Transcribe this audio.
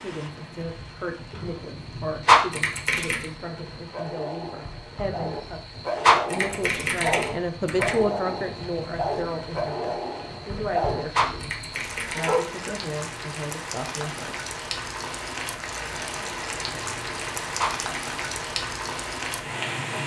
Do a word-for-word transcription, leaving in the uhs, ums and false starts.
students to hurt Nicholas or students to in front of Bill Weaver have been a Nicholas is right, and a habitual drunkard nor a thorough offender. This is right here. Now just put your hand and hold it soft in front.